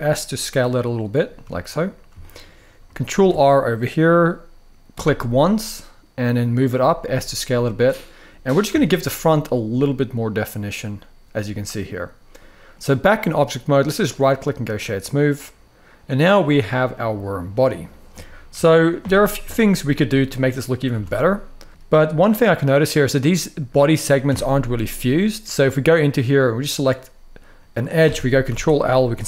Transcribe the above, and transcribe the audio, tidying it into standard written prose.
S to scale that a little bit, like so. Control R over here, click once, and then move it up, S to scale it a bit. And we're just going to give the front a little bit more definition, as you can see here. So back in object mode, let's just right click and go shade smooth. And now we have our worm body. So there are a few things we could do to make this look even better. But one thing I can notice here is that these body segments aren't really fused. So if we go into here and we just select an edge, we go Control L, we can